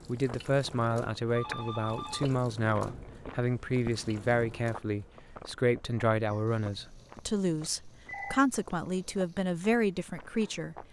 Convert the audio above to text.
We did the first mile at a rate of about 2 miles an hour, having previously very carefully scraped and dried our runners. Toulouse, consequently to have been a very different creature,